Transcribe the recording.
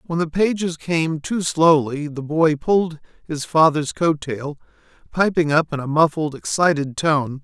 When the pages came too slowly, the boy pulled his father's coat-tail, piping up in a muffled, excited tone,